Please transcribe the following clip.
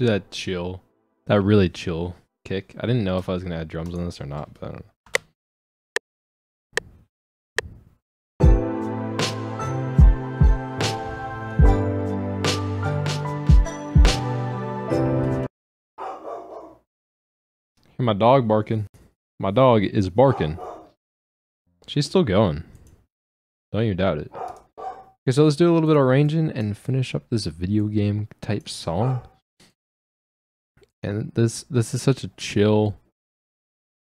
Do that chill. That really chill kick. I didn't know if I was gonna add drums on this or not, but I don't know. Hear my dog barking. My dog is barking. She's still going. Don't you doubt it. Okay, so let's do a little bit of arranging and finish up this video game type song. And this is such a chill